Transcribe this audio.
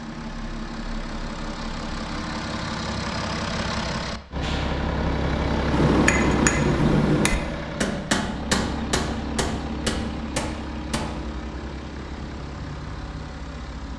(no speech)